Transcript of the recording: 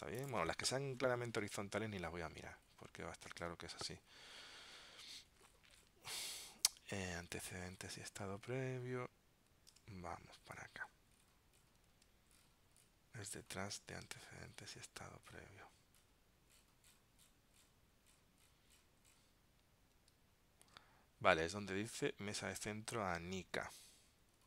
¿Está bien? Bueno, las que sean claramente horizontales ni las voy a mirar, porque va a estar claro que es así. Antecedentes y estado previo. Vamos para acá. Es detrás de antecedentes y estado previo. Vale, es donde dice mesa de centro a Nika.